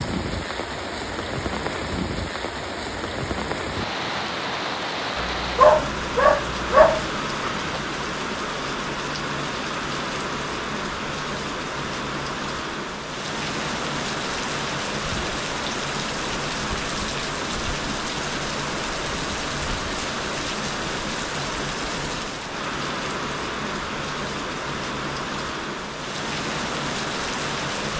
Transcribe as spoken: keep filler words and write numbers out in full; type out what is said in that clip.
(no speech)